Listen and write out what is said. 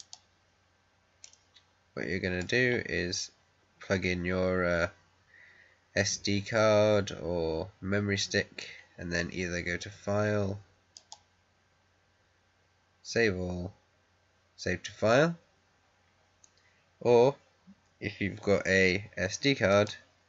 what you're going to do is plug in your SD card or memory stick, and then either go to File, Save All, Save to File, or if you've got a SD card,